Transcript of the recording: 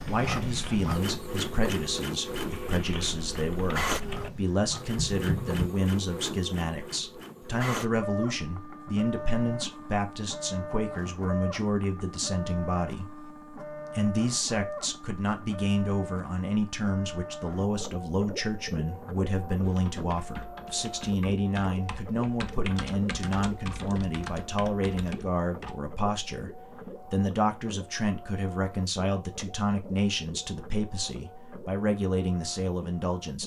Why should his feelings, his prejudices, if prejudices they were, be less considered than the whims of schismatics? Time of the Revolution, the Independents, Baptists, and Quakers were a majority of the dissenting body, and these sects could not be gained over on any terms which the lowest of low churchmen would have been willing to offer. 1689 could no more put an end to nonconformity by tolerating a garb or a posture than the Doctors of Trent could have reconciled the Teutonic nations to the papacy by regulating the sale of indulgences.